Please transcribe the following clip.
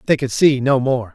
They could see no more.